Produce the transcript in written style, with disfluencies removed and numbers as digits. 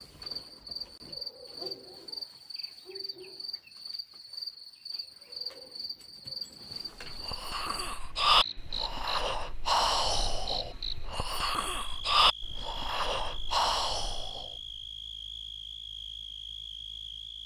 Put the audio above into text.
(no speech)